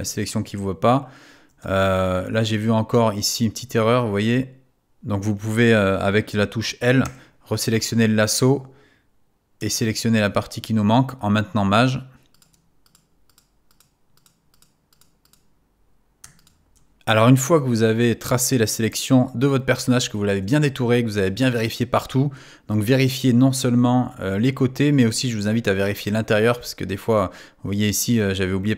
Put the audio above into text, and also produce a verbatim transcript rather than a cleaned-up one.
la sélection qui ne voit pas. Euh, là, j'ai vu encore ici une petite erreur, vous voyez. Donc, vous pouvez, euh, avec la touche L, resélectionner le lasso et sélectionner la partie qui nous manque en maintenant mage. Alors une fois que vous avez tracé la sélection de votre personnage, que vous l'avez bien détouré, que vous avez bien vérifié partout, donc vérifiez non seulement euh, les côtés, mais aussi je vous invite à vérifier l'intérieur, parce que des fois, vous voyez ici, euh, j'avais oublié